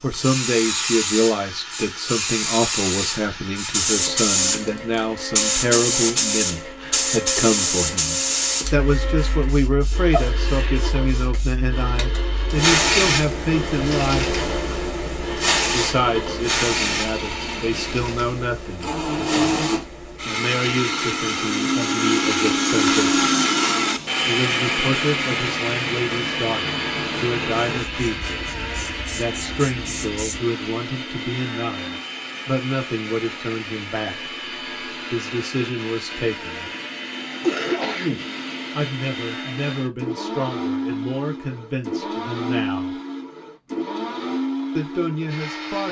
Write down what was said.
For some days she had realized that something awful was happening to her son and that now some terrible minute had come for him. That was just what we were afraid of, Sofya Semyonovna and I. And you still have faith in life. Besides, it doesn't matter. They still know nothing. And they are used to thinking of me as eccentric. It was the portrait of his landlady's daughter, who had died of fever. That strange girl who had wanted to be a nun, but nothing would have turned him back. His decision was taken. I've never been stronger and more convinced than now that Donya has far